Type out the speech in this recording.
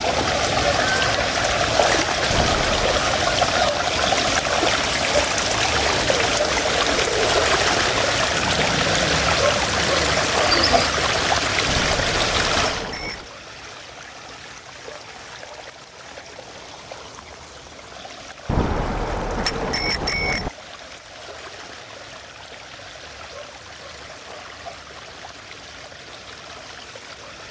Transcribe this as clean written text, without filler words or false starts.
(no speech)